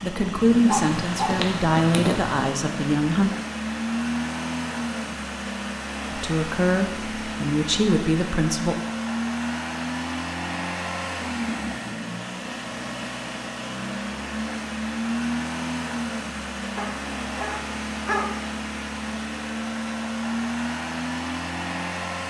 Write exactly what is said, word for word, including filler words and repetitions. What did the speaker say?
The concluding sentence fairly dilated the eyes of the young hunter. To occur in which he would be the principal.